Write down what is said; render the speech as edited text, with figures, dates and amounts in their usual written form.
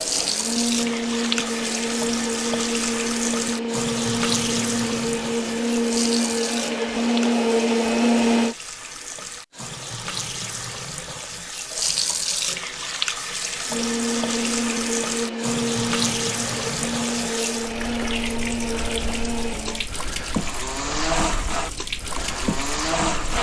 (no speech)